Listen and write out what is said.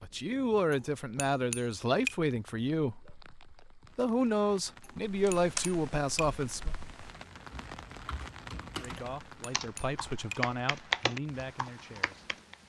But you are a different matter. There's life waiting for you. Though who knows? Maybe your life too will pass off in smoke. Break off, light their pipes which have gone out, and lean back in their chairs.